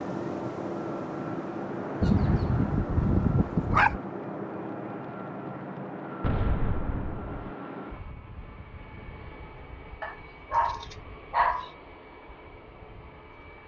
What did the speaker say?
(no speech)